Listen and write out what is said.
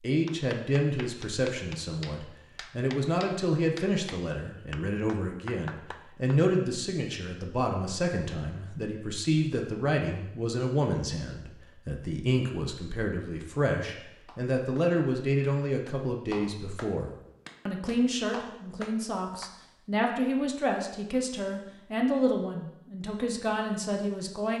Age had dimmed his perception somewhat, and it was not until he had finished the letter and read it over again, and noted the signature at the bottom a second time, that he perceived that the writing was in a woman's hand, that the ink was comparatively fresh, and that the letter was dated only a couple of days before. On a clean shirt and clean socks, and after he was dressed, he kissed her and the little one, and took his gun and said he was going